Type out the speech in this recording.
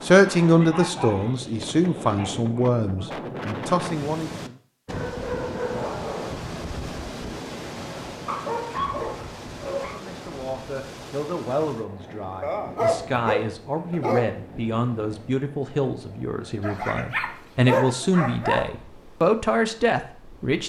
Searching under the stones, he soon found some worms, and tossing one into... Mr. Water, till the well runs dry. The sky is already red beyond those beautiful hills of yours, he replied, and it will soon be day. Botar's death reached